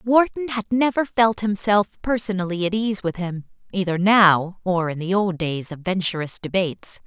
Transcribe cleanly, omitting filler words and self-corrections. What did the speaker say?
Wharton had never felt himself personally at ease with him, either now or in the old days of venturous debates.